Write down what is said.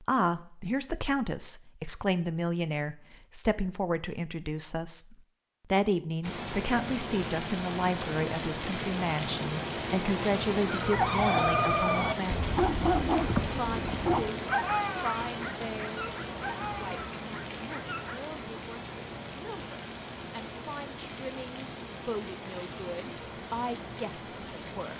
"Ah, here's the countess!" exclaimed the millionaire, stepping forward to introduce us. That evening the count received us in the library of his country mansion, and congratulated Dick warmly upon his masterpiece. "Fine silks, fine veils, why, Mary girl, you're worth a million. And fine trimmings, voted no good. I guessed what they were.